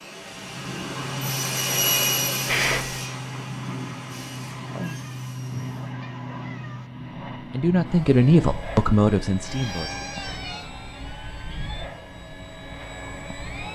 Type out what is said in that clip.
And do not think it an evil. Locomotives and steamboats.